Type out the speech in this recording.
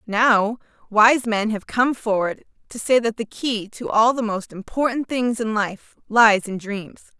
Now, wise men have come forward to say that the key to all the most important things in life lies in dreams.